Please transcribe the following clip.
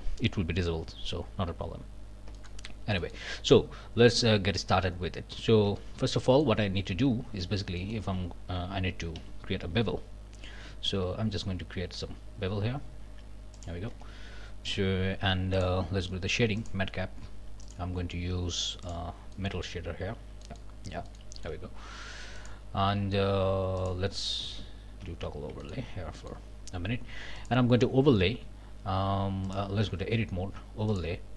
it will be disabled, so not a problem. Anyway, so let's get started with it. So first of all, what I need to do is basically, if I need to create a bevel. So I'm just going to create some bevel here. There we go. So, and let's go to the shading, matcap. I'm going to use metal shader here. Yeah, there we go. And let's do toggle overlay here for a minute, and I'm going to overlay. Let's go to edit mode, overlay,